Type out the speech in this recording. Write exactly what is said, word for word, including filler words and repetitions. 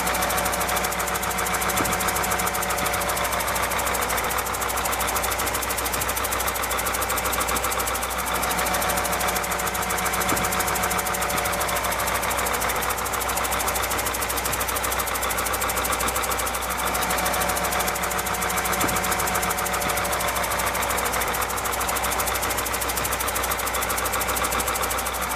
(no speech)